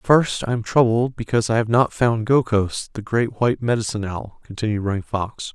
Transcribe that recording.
First, I am troubled because I have not found Gokos, the great white medicine owl, continued Running Fox.